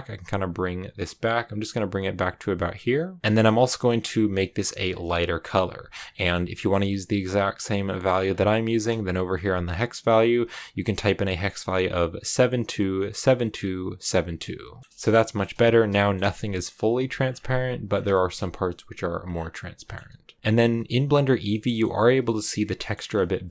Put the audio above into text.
I can kind of bring this back. I'm just going to bring it back to about here. And then I'm also going to make this a lighter color. And if you want to use the exact same value that I'm using, then over here on the hex value, you can type in a hex value of 727272. So that's much better. Now nothing is fully transparent, but there are some parts which are more transparent. And then in Blender Eevee, you are able to see the texture a bit